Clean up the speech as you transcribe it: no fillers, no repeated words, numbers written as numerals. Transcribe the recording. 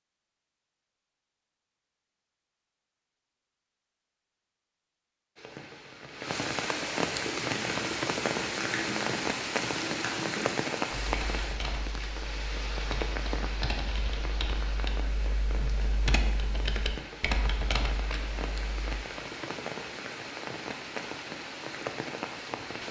(no speech)